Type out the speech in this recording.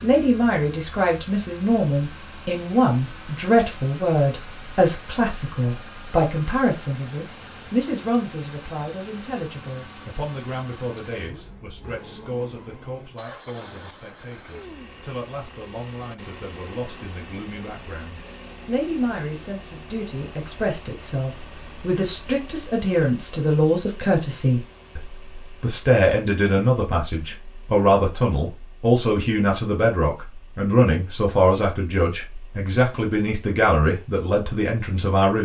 Lady Myrie described Mrs. Norman in one dreadful word as classical. By comparison with this, Mrs. Romsey's reply was intelligible. Upon the ground before the dais were stretched scores of the corpse-like forms of the spectators, till at last the long lines of them were lost in the gloomy background. Lady Myrie's sense of duty expressed itself with the strictest adherence to the laws of courtesy. The stair ended in another passage, or rather tunnel, also hewn out of the bedrock, and running, so far as I could judge, exactly beneath the gallery that led to the entrance of our room.